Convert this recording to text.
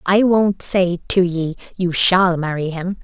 I won't say to ye, you shall marry him.